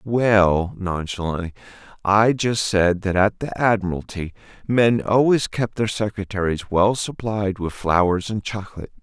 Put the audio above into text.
Well, nonchalantly, I just said that at the Admiralty, men always kept their secretaries well supplied with flowers and chocolate.